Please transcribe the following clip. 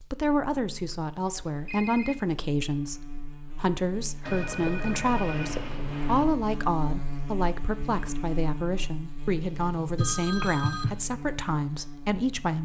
But there were others who saw it elsewhere and on different occasions. Hunters, herdsmen, and travelers, all alike awed, alike perplexed by the apparition. 3 had gone over the same ground at separate times, and each by